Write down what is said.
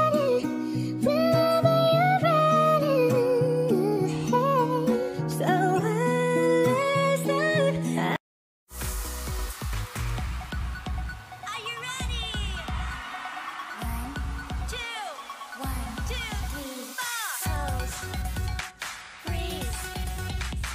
(no speech)